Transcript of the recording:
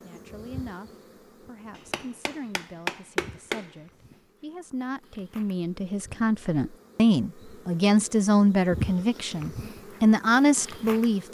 Naturally enough, perhaps considering the delicacy of the subject, he has not taken me into his confidence. Against his own better conviction, and the honest belief